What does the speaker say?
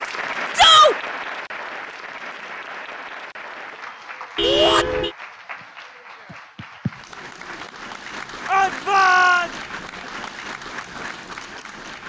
Advance!